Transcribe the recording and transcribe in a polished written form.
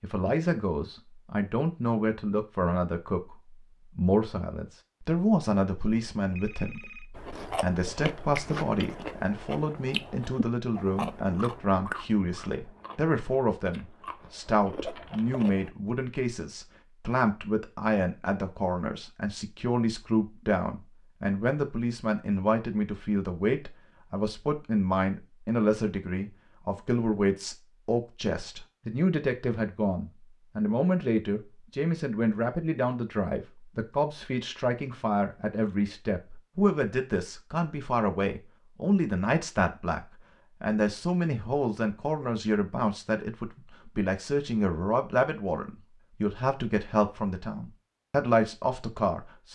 If Eliza goes, I don't know where to look for another cook. More silence. There was another policeman with him, and they stepped past the body and followed me into the little room and looked round curiously. There were 4 of them, stout, new-made wooden cases, clamped with iron at the corners and securely screwed down. And when the policeman invited me to feel the weight, I was put in mind, in a lesser degree, of Gilverthwaite's oak chest. The new detective had gone, and a moment later, Jamieson went rapidly down the drive, the cob's feet striking fire at every step. Whoever did this can't be far away. Only the night's that black, and there's so many holes and corners hereabouts that it would be like searching a rabbit warren. You'll have to get help from the town. Headlights off the car,